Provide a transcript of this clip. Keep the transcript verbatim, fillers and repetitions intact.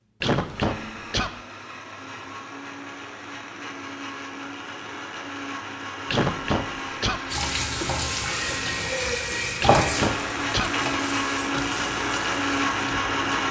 (no speech)